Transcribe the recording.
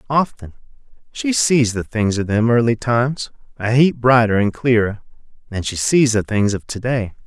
Often, she sees the things of them early times a heap brighter and clearer than she sees the things of today.